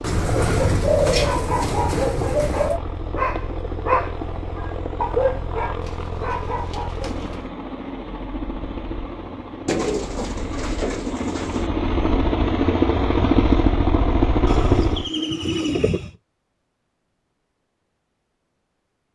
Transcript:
(no speech)